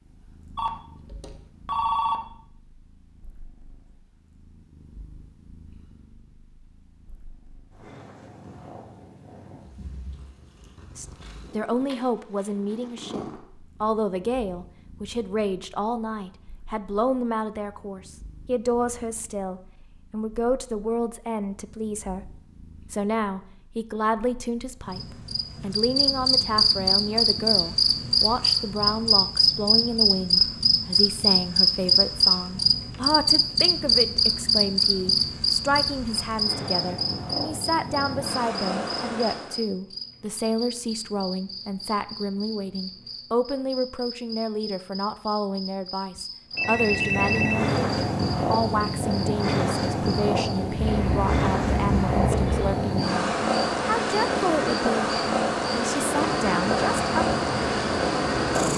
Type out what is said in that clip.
Their only hope was in meeting a ship, although the gale, which had raged all night, had blown them out of their course. He adores her still, and would go to the world's end to please her. So now he gladly tuned his pipe, and leaning on the taffrail near the girl, watched the brown locks blowing in the wind as he sang her favorite song. "Ah, to think of it!" exclaimed he, striking his hands together, and he sat down beside them and wept too. The sailors ceased rowing and sat grimly waiting, openly reproaching their leader for not following their advice, others demanding more, all waxing dangerous as privation and pain brought out the animal instincts lurking in them. How dreadful it would be! And she sat down just up